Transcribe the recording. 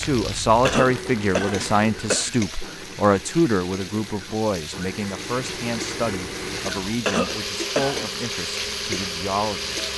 2. A solitary figure with a scientist's stoop, or a tutor with a group of boys making a first-hand study of a region which is full of interest to the geologist.